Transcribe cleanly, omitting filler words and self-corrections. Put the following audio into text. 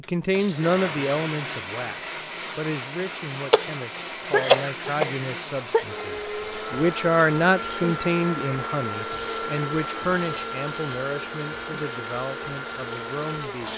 It contains none of the elements of wax, but is rich in what chemists call nitrogenous substances, which are not contained in honey, and which furnish ample nourishment for the development of the growing bee.